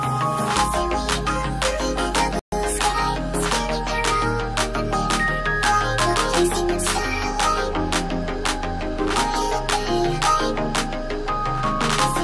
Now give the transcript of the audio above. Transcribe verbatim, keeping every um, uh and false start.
(no speech)